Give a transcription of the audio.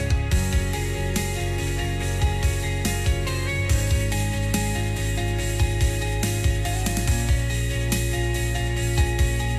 (no speech)